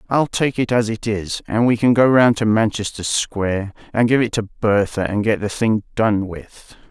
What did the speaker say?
I'll take it as it is, and we can go round to Manchester Square and give it to Bertha and get the thing done with.